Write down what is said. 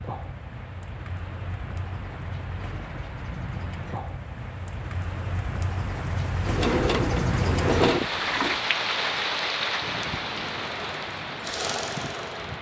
(no speech)